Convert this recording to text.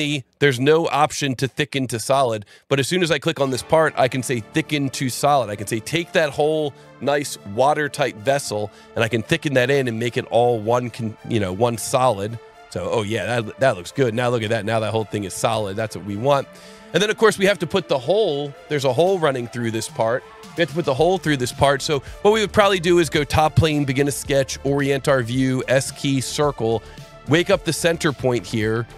there's no option to thicken to solid, but as soon as I click on this part, I can say thicken to solid. I can say take that whole nice watertight vessel and I can thicken that in and make it all one solid. So, oh yeah, that looks good. Now look at that. Now that whole thing is solid. That's what we want. And then of course we have to put the hole. There's a hole running through this part. We have to put the hole through this part. So what we would probably do is go top plane, begin a sketch, orient our view, S key, circle, wake up the center point here,